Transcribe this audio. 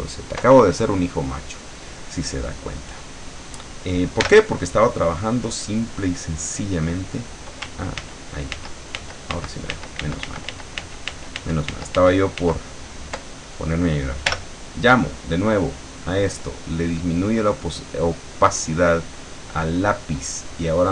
Entonces, acabo de ser un hijo macho, si se da cuenta. ¿Por qué? Porque estaba trabajando simple y sencillamente. Ahí. Ahora sí me dejo. Menos mal. Menos mal. Estaba yo por ponerme a llorar. Llamo de nuevo a esto. Le disminuyo la opacidad al lápiz. Y ahora